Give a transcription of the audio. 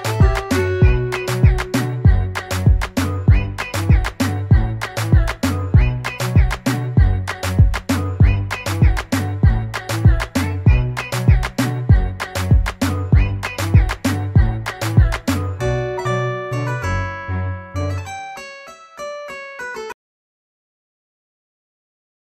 (no speech)